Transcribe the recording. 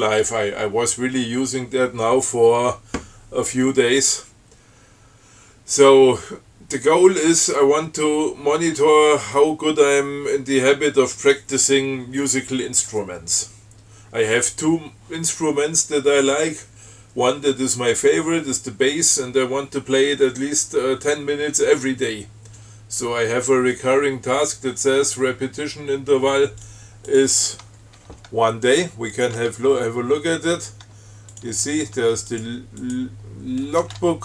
life. I was really using that now for a few days. So the goal is I want to monitor how good I'm in the habit of practicing musical instruments. I have 2 instruments that I like. One that is my favorite is the bass, and I want to play it at least 10 minutes every day. So I have a recurring task that says repetition interval is 1 day. We can have a look at it. You see there's the logbook